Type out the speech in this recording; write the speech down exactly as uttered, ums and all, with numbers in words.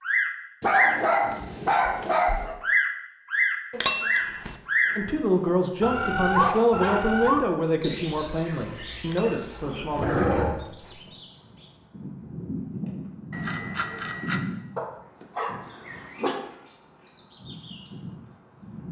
And two little girls jumped upon the sill of an open window where they could see more plainly. She noticed so small the crickets.